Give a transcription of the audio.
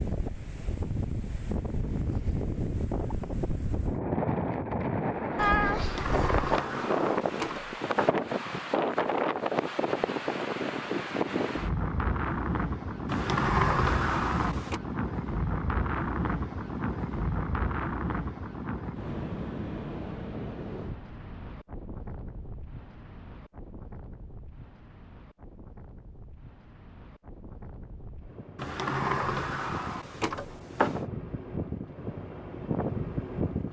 (no speech)